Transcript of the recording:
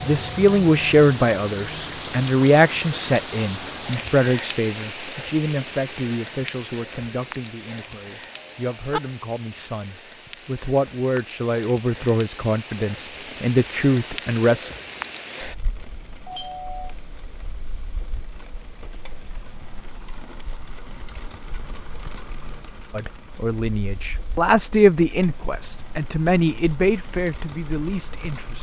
This feeling was shared by others, and a reaction set in Frederick's favor, which even infected the officials who were conducting the inquiry. You have heard him call me son. With what words shall I overthrow his confidence in the truth and rest? Or lineage. Last day of the inquest, and to many it bade fair to be the least interesting.